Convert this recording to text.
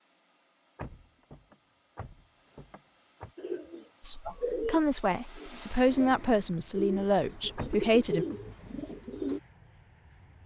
Come this way. Supposing that person was Selina Loach, who hated him.